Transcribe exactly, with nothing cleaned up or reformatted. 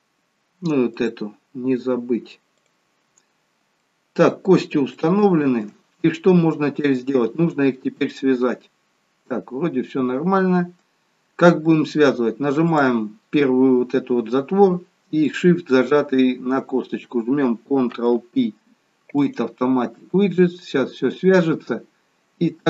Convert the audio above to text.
Ну вот эту не забыть. Так, кости установлены. И что можно теперь сделать? Нужно их теперь связать. Так, вроде все нормально. Как будем связывать? Нажимаем первую вот эту вот затвор и Shift зажатый на косточку. Жмем контрол пи Quit Automatic Widgets. Сейчас все свяжется. И